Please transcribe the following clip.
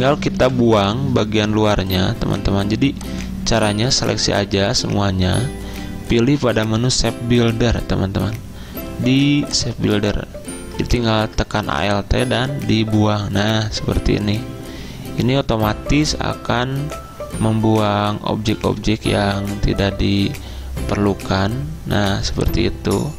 tinggal kita buang bagian luarnya teman-teman. Jadi caranya seleksi aja semuanya, pilih pada menu Shape Builder teman-teman. Di Shape Builder jadi tinggal tekan Alt dan dibuang. Nah seperti ini. Ini otomatis akan membuang objek-objek yang tidak diperlukan. Nah seperti itu.